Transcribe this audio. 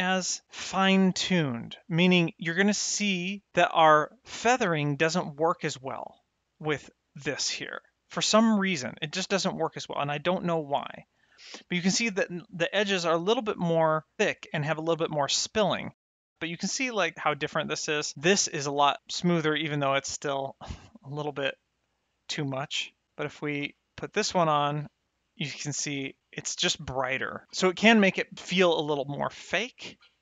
as fine-tuned, meaning you're going to see that our feathering doesn't work as well with this here. For some reason, it just doesn't work as well, and I don't know why. But you can see that the edges are a little bit more thick and have a little bit more spilling. But you can see like how different this is. This is a lot smoother, even though it's still a little bit too much. But if we put this one on, you can see it's just brighter. So it can make it feel a little more fake,